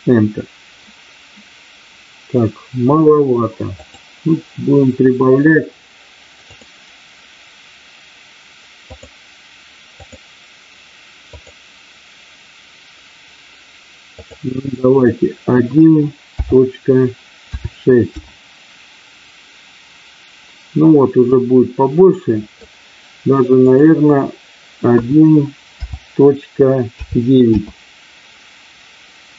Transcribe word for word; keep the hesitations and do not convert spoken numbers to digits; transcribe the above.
Enter. Так, маловато. Тут будем прибавлять. Ну, давайте один точка шесть. Ну вот, уже будет побольше. Даже, наверное, один точка девять.